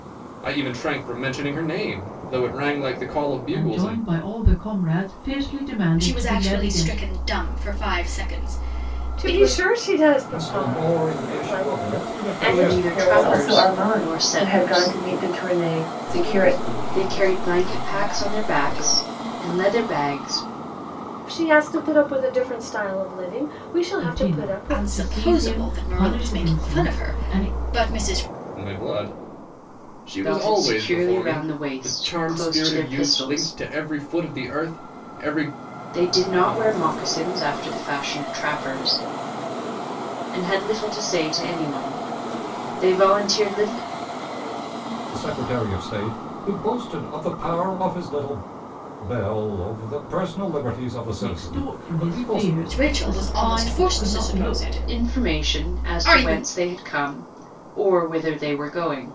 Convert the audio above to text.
I even shrank from mentioning her name, though it rang like the call of bugles. And joined by all the comrades, fiercely demanded she was actually stricken dumb for 5 seconds. To be sure she does. That's not boring. And neither travelers nor set had gone to meet the tournée. They carried blanket packs on their backs and leather bags. She has to put up with a different style of living. We shall have to put up with unsupposable that Marilla was making fun of her. But Mrs. My blood. She was always before me, the charmed spirited youth linked to every foot of the earth, They did not wear moccasins after the fashion of trappers, and had little to say to anyone. They volunteered little. The Secretary of State, who boasted of the power of his little bell over the personal liberties of the citizen. Rachel was almost forced to suppose it. Information as to whence they had come, or whither they were going.